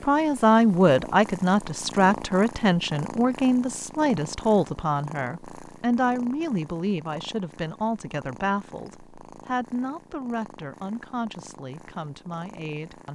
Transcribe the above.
Try as I would, I could not distract her attention or gain the slightest hold upon her, and I really believe I should have been altogether baffled, had not the rector unconsciously come to my aid.